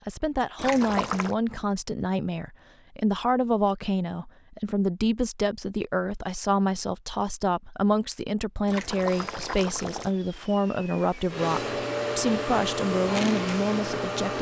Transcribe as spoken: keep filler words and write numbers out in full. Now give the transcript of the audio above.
I spent that whole night in one constant nightmare, in the heart of a volcano, and from the deepest depths of the earth I saw myself tossed up amongst the interplanetary spaces under the form of an eruptive rock, seemed crushed under a rain of enormous ejected